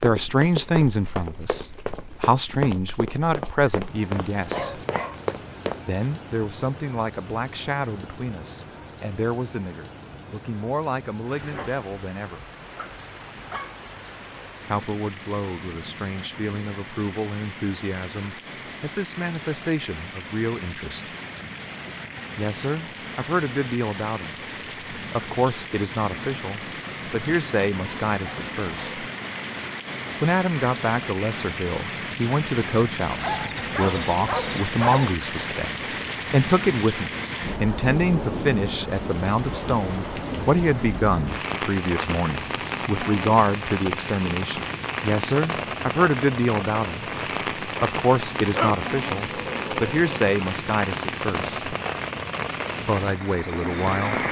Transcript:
There are strange things in front of us. How strange, we cannot at present even guess. Then there was something like a black shadow between us, and there was the nigger, looking more like a malignant devil than ever. Cowperwood glowed with a strange feeling of approval and enthusiasm at this manifestation of real interest. "Yes, sir, I've heard a good deal about him. Of course it is not official, but hearsay must guide us at first." When Adam got back to Lesser Hill, he went to the coach house, where the box with the mongoose was kept, and took it with him, intending to finish at the mound of stone what he had begun the previous morning, with regard to the extermination. "Yes, sir, I've heard a good deal about him. Of course it is not official, but hearsay must guide us at first. Thought I'd wait a little while.